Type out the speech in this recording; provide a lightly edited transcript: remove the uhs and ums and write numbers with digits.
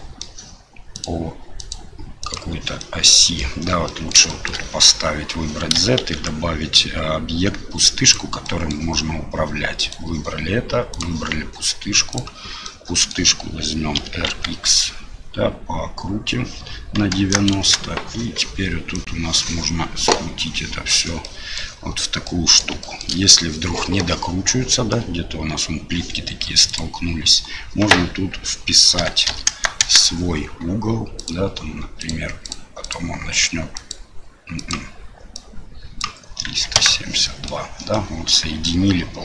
по какой-то оси. Да, вот лучше вот тут поставить, выбрать Z и добавить объект пустышку, которым можно управлять. Выбрали это, выбрали пустышку. Пустышку возьмем RX, да, покрутим на 90. И теперь вот тут у нас можно скрутить это все вот в такую штуку. Если вдруг не докручиваются, да, где-то у нас плитки такие столкнулись, можно тут вписать свой угол, да, там, например, потом он начнет 372, да, вот соединили.